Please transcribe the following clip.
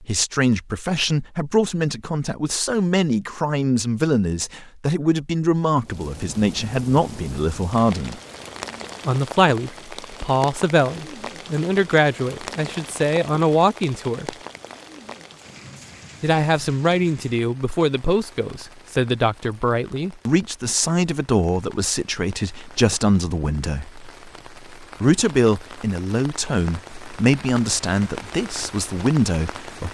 His strange profession had brought him into contact with so many crimes and villainies that it would have been remarkable if his nature had not been a little hardened. On the Flyleaf, Paul Savelli, an undergraduate, I should say, on a walking tour. "Did I have some writing to do before the post goes?" said the doctor brightly. Reached the side of a door that was situated just under the window. Rouletabille, in a low tone, made me understand that this was the window of